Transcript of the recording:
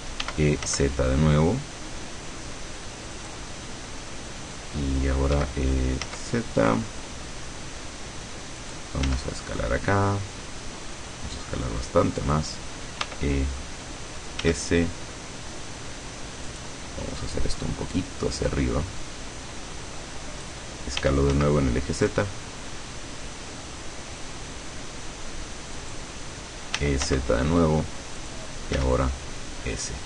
EZ de nuevo, y ahora EZ. Vamos a escalar acá, vamos a escalar bastante más, ES. Vamos a hacer esto un poquito hacia arriba, escalo de nuevo en el eje Z, EZ de nuevo, y ahora S.